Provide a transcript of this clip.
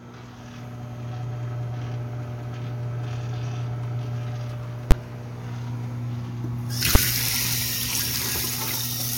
(no speech)